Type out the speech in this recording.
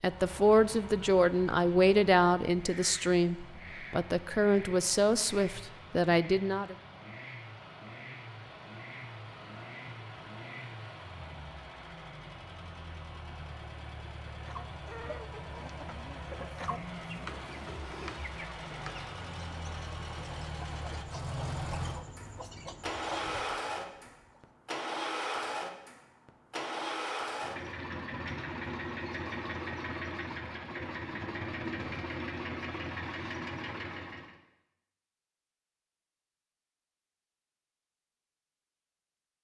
At the fords of the Jordan, I waded out into the stream, but the current was so swift that I did not.